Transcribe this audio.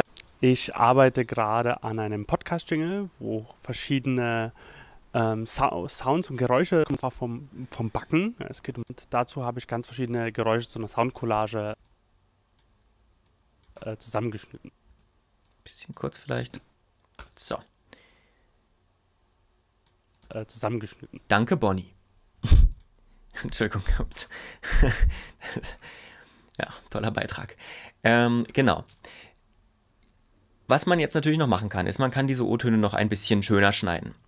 Ich arbeite gerade an einem Podcast-Jingle, wo verschiedene Sounds und Geräusche, und zwar vom Backen. Dazu habe ich ganz verschiedene Geräusche zu einer Soundcollage zusammengeschnitten. Bisschen kurz vielleicht. So. Zusammengeschnitten. Danke, Bonnie. Entschuldigung. Ja, toller Beitrag. Genau. Was man jetzt natürlich noch machen kann, ist, man kann diese O-Töne noch ein bisschen schöner schneiden.